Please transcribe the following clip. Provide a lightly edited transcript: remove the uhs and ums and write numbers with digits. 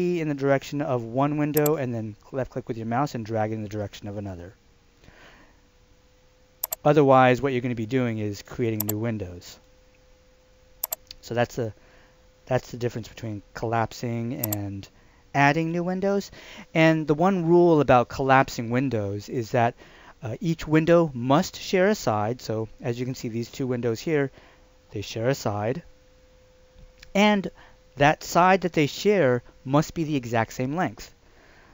in the direction of one window and then left click with your mouse and drag it in the direction of another. Otherwise, what you're going to be doing is creating new windows. So that's the difference between collapsing and adding new windows. And the one rule about collapsing windows is that each window must share a side. So as you can see, these two windows here, they share a side. And that side that they share must be the exact same length.